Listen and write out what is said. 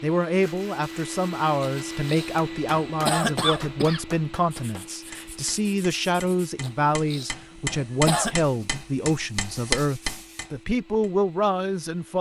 They were able, after some hours, to make out the outlines of what had once been continents, to see the shadows in valleys which had once held the oceans of Earth. The people will rise and fall.